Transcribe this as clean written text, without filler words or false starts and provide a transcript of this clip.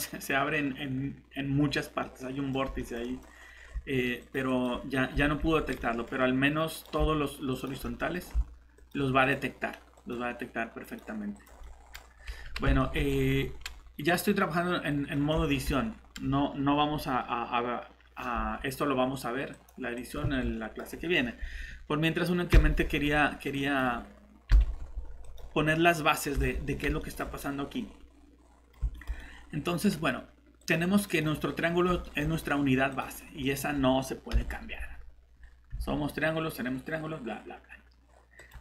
se abre en muchas partes, hay un vórtice ahí, pero ya no pudo detectarlo, pero al menos todos los horizontales los va a detectar perfectamente. Bueno, ya estoy trabajando en modo edición, no vamos esto lo vamos a ver, la edición en la clase que viene. Por mientras únicamente quería poner las bases de qué es lo que está pasando aquí. Entonces, bueno, tenemos que nuestro triángulo es nuestra unidad base y esa no se puede cambiar. Somos triángulos, tenemos triángulos, bla, bla, bla.